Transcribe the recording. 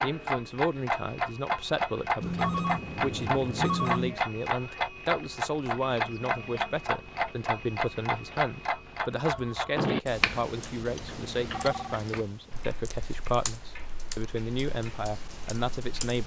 The influence of ordinary tides is not perceptible at Cabo Quinte, which is more than 600 leagues from the Atlantic. Doubtless the soldiers' wives would not have wished better than to have been put under his hands, but the husbands scarcely cared to part with a few rakes for the sake of gratifying the whims of their coquettish partners. Between the new empire and that of its neighbour